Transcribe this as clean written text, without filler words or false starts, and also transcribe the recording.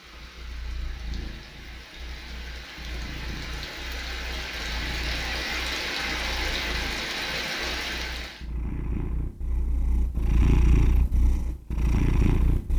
(no speech)